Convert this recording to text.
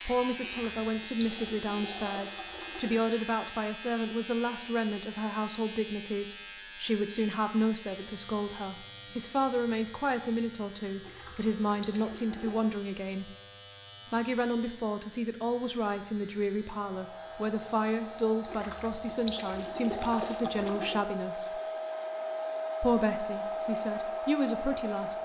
Poor Mrs. Tulliver went submissively downstairs. To be ordered about by a servant was the last remnant of her household dignities. She would soon have no servant to scold her. His father remained quiet a minute or two, but his mind did not seem to be wandering again. Maggie ran on before to see that all was right in the dreary parlour, where the fire, dulled by the frosty sunshine, seemed part of the general shabbiness. "Poor Bessie," he said, "you was a pretty lass